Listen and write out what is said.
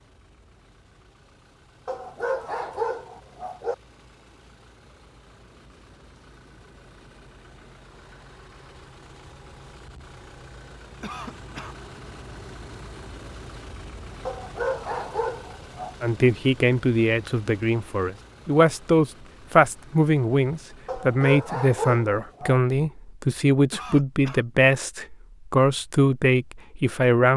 Until he came to the edge of the green forest. It was those fast-moving wings that made the thunder, only to see which would be the best course to take if I ran